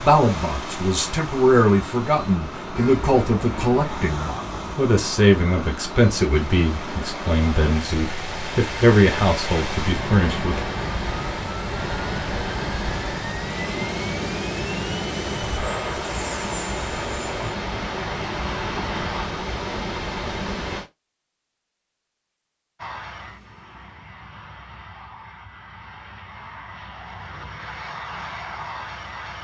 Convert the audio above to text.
Ballad-box was temporarily forgotten in the cult of the collecting lot. "What a saving of expense it would be," exclaimed Ben Zoof, "if every household could be furnished with